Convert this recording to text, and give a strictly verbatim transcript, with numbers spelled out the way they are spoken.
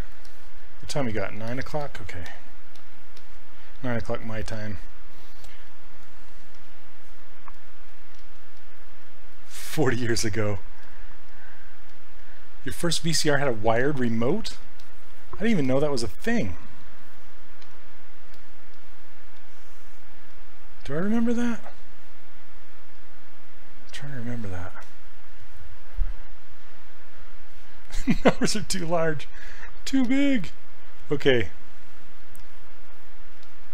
What time we got? nine o'clock? Okay. nine o'clock my time. forty years ago. Your first V C R had a wired remote? I didn't even know that was a thing. Do I remember that? I'm trying to remember that. Numbers are too large. Too big. Okay.